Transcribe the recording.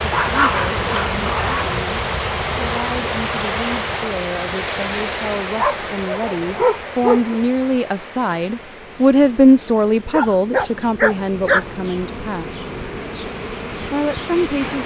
Stride into the reed square of which the hotel Rough and Ready formed nearly a side, would have been sorely puzzled to comprehend what was coming to pass. While at some paces